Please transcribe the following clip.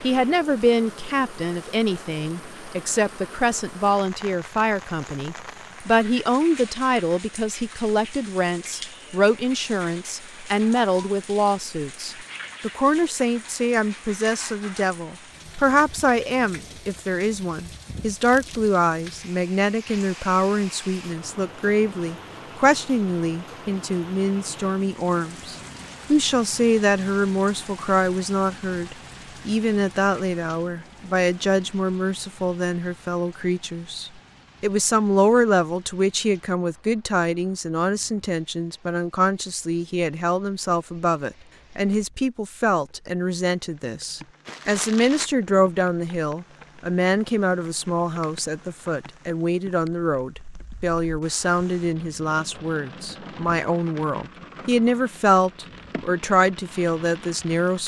He had never been captain of anything except the Crescent Volunteer Fire Company, but he owned the title because he collected rents, wrote insurance, and meddled with lawsuits. The Corner Saints say I'm possessed of the devil. Perhaps I am, if there is one. His dark blue eyes, magnetic in their power and sweetness, look gravely, questioningly into Min's stormy orbs. Who shall say that her remorseful cry was not heard, even at that late hour, by a judge more merciful than her fellow creatures? It was some lower level to which he had come with good tidings and honest intentions, but unconsciously he had held himself above it, and his people felt and resented this. As the minister drove down the hill, a man came out of a small house at the foot and waited on the road. Failure was sounded in his last words, "My own world." He had never felt or tried to feel that this narrow